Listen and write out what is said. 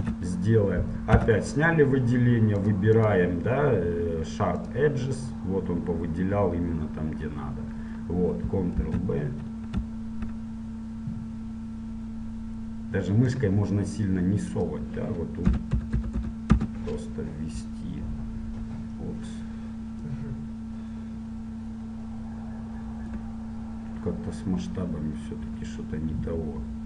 сделаем. Опять сняли выделение, выбираем, да, Sharp Edges. Вот он повыделял именно там, где надо. Вот, Ctrl-B. Даже мышкой можно сильно не совать, да, вот тут просто ввести. Вот. Как-то с масштабами все-таки что-то не того.